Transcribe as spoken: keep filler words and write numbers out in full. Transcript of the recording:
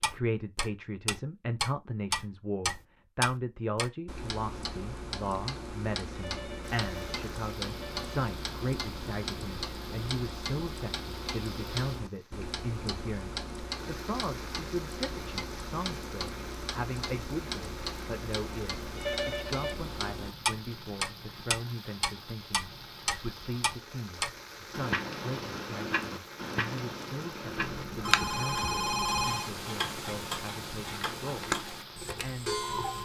created patriotism and taught the nation's war, founded theology, philosophy, law, medicine, and Chicago. Science greatly excited him, and he was so effective that his account of it was incoherent. The frog is a diligent songster, having a good brain but no ear, which dropped one eyelid when before the throne he ventured thinking, would please the king. Science greatly excited him, and he was so effective that his account of it was incoherent, both advocating his role and